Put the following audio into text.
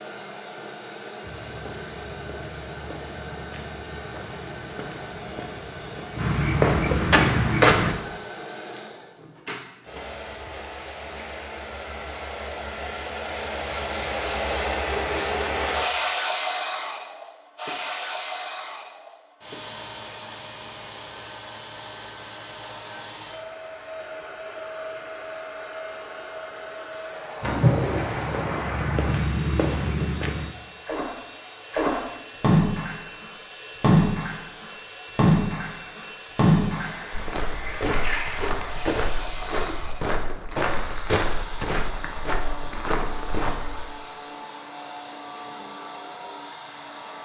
(no speech)